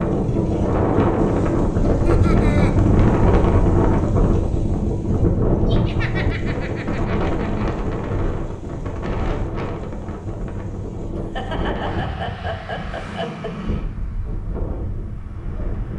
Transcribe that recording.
(no speech)